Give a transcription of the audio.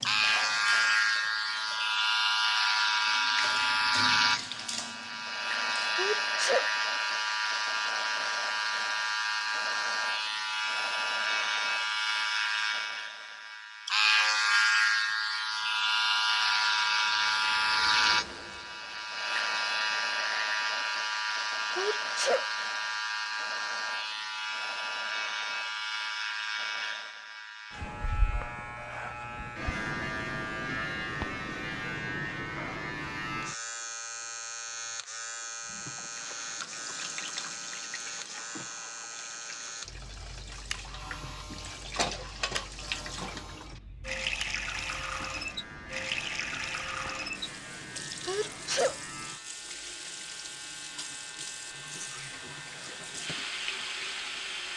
(no speech)